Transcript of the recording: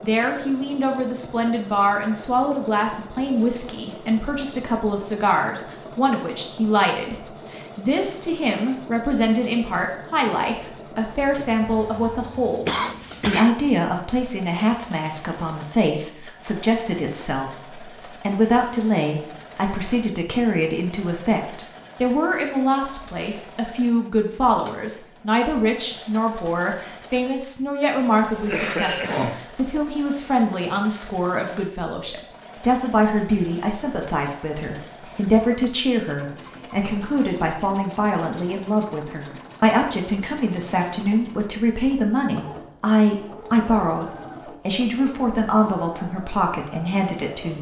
There, he leaned over the splendid bar and swallowed a glass of plain whiskey and purchased a couple of cigars, one of which he lighted. This, to him, represented in part high life, a fair sample of what the whole... The idea of placing a half-mask upon the face suggested itself, and without delay I proceeded to carry it into effect. There were, in the last place, a few good followers, neither rich nor poor, famous nor yet remarkably successful, with whom he was friendly on the score of good fellowship. Dazzled by her beauty, I sympathized with her, endeavored to cheer her, and concluded by falling violently in love with her. My object in coming this afternoon was to repay the money I borrowed, and she drew forth an envelope from her pocket and handed it to me.